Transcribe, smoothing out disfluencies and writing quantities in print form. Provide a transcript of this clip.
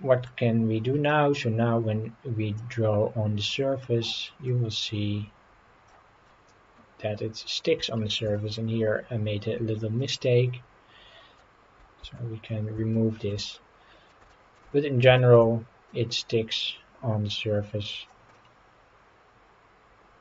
what can we do now? So now when we draw on the surface, you will see that it sticks on the surface, and here I made a little mistake, so we can remove this, but in general it sticks on the surface.